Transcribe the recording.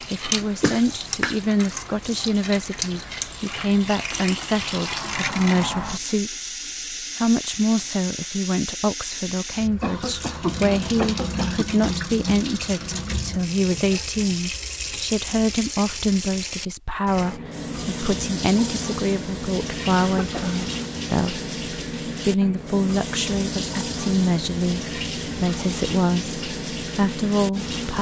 If he were sent to even the Scottish University, he came back unsettled for commercial pursuits. How much more so if he went to Oxford or Cambridge, where he could not be entered till he was 18. She had heard him often boast of his power of putting any disagreeable thought far away from himself, feeling the full luxury of acting leisurely, late as it was. After all,